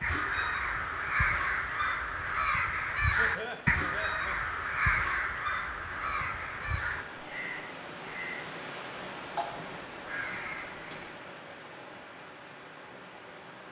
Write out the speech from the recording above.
(no speech)